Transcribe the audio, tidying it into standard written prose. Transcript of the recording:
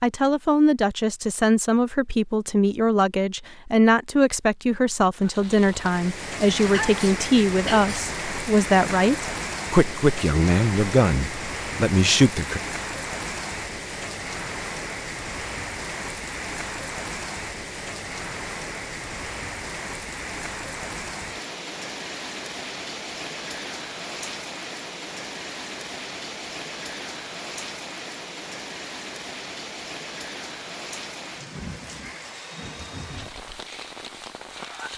I telephoned the Duchess to send some of her people to meet your luggage and not to expect you herself until dinner time, as you were taking tea with us. Was that right? Quick, young man, your gun. Let me shoot the